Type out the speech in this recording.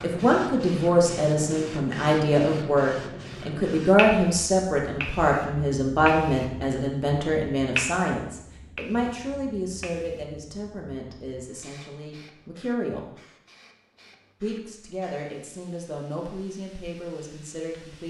If one could divorce Edison from the idea of work and could regard him separate and apart from his embodiment as an inventor and man of science, it might truly be asserted that his temperament is essentially mercurial. Weeks together, it seemed as though no Parisian paper was considered complete